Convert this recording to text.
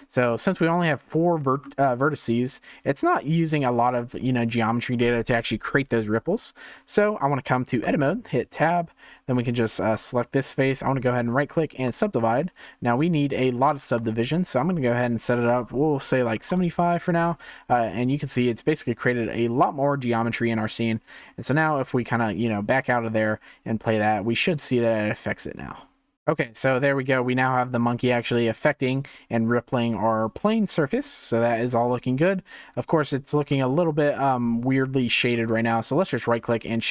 So since we only have 4 vertices, it's not using a lot of, geometry data to actually create those ripples. So I want to come to edit mode, hit tab, then we can just select this face. I want to go ahead and right click and subdivide. Now we need a lot of subdivision, so I'm going to go ahead and set it up. We'll say like 75 for now, and you can see it's basically created a lot more geometry in our scene. And so now if we kind of, back out of there and play that, we should see that it affects it now. Okay, so there we go. We now have the monkey actually affecting and rippling our plane surface. So that is all looking good. Of course, it's looking a little bit weirdly shaded right now. So let's just right click and